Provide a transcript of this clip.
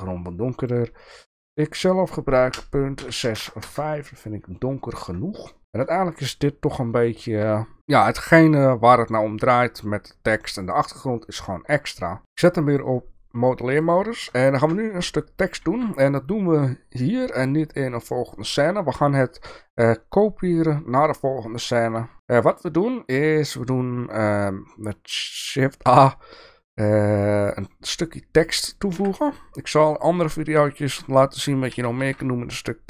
waarom wat donkerder. Ik zelf gebruik 0.65, dat vind ik donker genoeg. En uiteindelijk is dit toch een beetje, ja, hetgene waar het nou om draait met de tekst en de achtergrond is gewoon extra. Ik zet hem weer op modelleermodus en dan gaan we nu een stuk tekst doen. En dat doen we hier en niet in een volgende scène. We gaan het kopiëren naar de volgende scène. Wat we doen is, we doen met Shift A een stukje tekst toevoegen. Ik zal andere video's laten zien wat je nog meer kan doen met een stuk